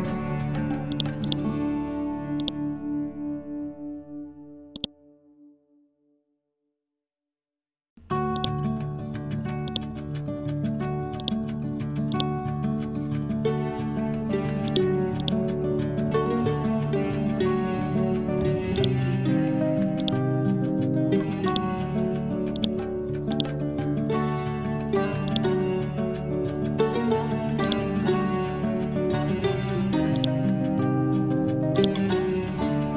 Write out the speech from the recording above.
(no speech)